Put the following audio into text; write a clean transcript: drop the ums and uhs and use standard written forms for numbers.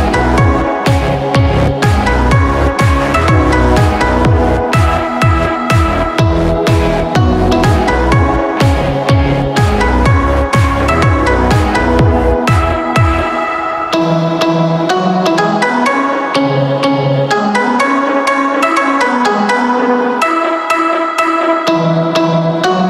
(no speech)